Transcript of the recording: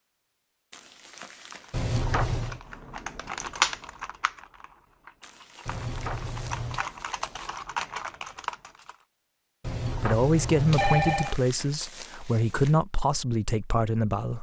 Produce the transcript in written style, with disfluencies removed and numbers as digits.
But always get him appointed to places where he could not possibly take part in a battle.